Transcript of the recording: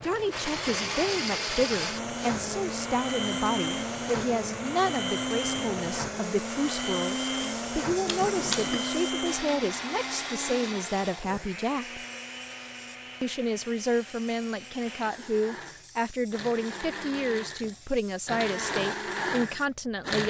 Johnny Chuck is very much bigger and so stout in the body that he has none of the gracefulness of the true Squirrels, but you will notice that the shape of his head is much the same as that of Happy Jack. This is reserved for men like Kennicott who, after devoting 50 years to putting aside his steak, incontinently